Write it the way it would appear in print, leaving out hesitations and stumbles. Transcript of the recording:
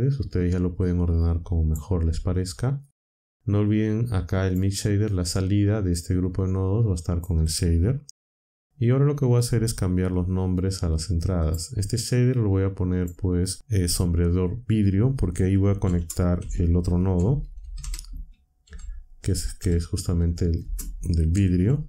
Ustedes ya lo pueden ordenar como mejor les parezca. No olviden acá el Mix Shader, la salida de este grupo de nodos va a estar con el shader. Y ahora lo que voy a hacer es cambiar los nombres a las entradas. Este shader lo voy a poner pues sombreador vidrio, porque ahí voy a conectar el otro nodo, que es justamente el del vidrio.